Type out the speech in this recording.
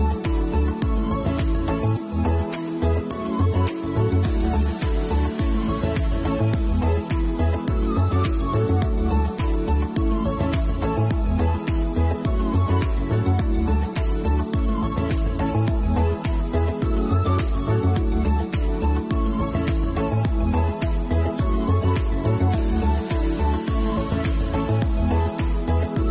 (no speech)